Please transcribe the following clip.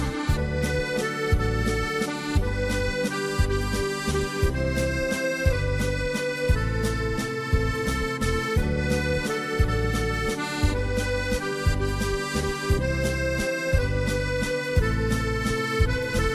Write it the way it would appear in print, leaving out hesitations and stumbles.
(no speech)